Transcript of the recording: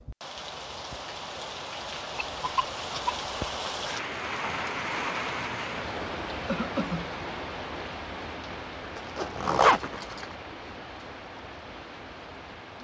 (no speech)